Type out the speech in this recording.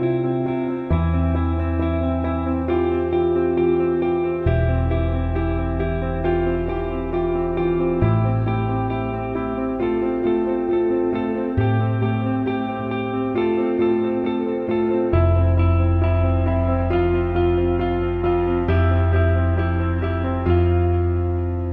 (no speech)